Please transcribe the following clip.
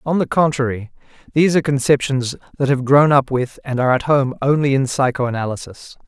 On the contrary, these are conceptions that have grown up with and are at home only in psychoanalysis.